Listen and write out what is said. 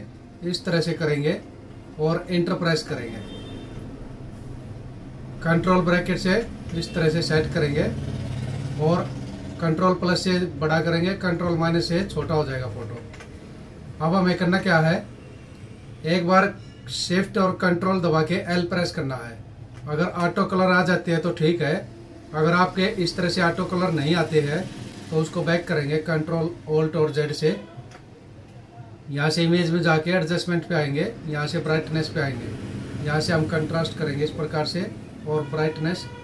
इस तरह से करेंगे और एंटर प्रेस करेंगे। कंट्रोल ब्रैकेट से इस तरह से सेट करेंगे और कंट्रोल प्लस से बड़ा करेंगे, कंट्रोल माइनस से छोटा हो जाएगा फोटो। अब हमें करना क्या है, एक बार शिफ्ट और कंट्रोल दबा के एल प्रेस करना है। अगर ऑटो कलर आ जाते हैं तो ठीक है, अगर आपके इस तरह से ऑटो कलर नहीं आते हैं तो उसको बैक करेंगे कंट्रोल ऑल्ट और जेड से। यहाँ से इमेज में जाके एडजस्टमेंट पे आएंगे, यहाँ से ब्राइटनेस पे आएंगे, यहाँ से हम कंट्रास्ट करेंगे इस प्रकार से और ब्राइटनेस